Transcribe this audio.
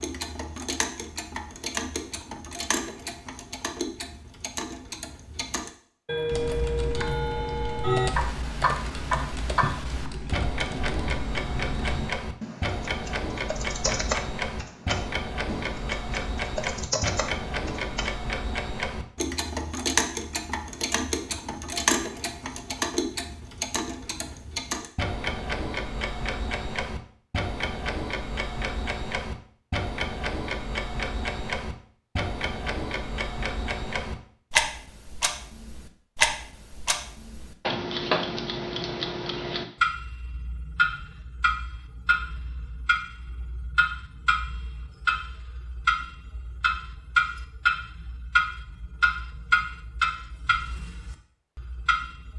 (no speech)